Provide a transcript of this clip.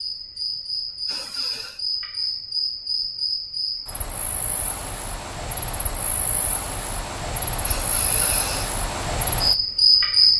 (no speech)